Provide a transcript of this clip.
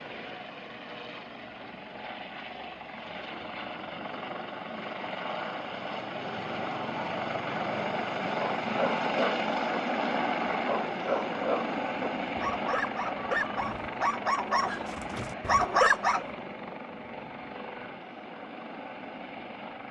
(no speech)